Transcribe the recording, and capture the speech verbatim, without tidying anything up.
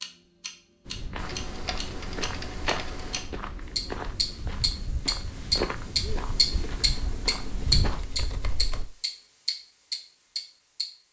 (no speech)